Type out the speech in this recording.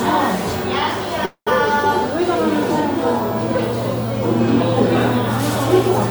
(no speech)